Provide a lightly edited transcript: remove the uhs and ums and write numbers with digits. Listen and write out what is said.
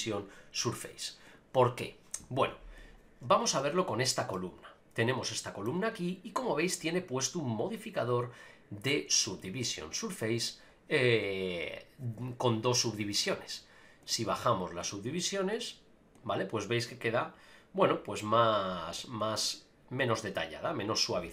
Surface. ¿Por qué? Bueno, vamos a verlo con esta columna. Tenemos esta columna aquí y como veis tiene puesto un modificador de Subdivision Surface con 2 subdivisiones. Si bajamos las subdivisiones, ¿vale? Pues veis que queda, bueno, pues menos detallada, menos suavizada.